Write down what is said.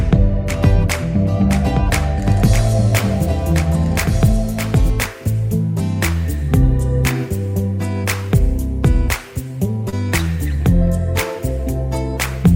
(no speech)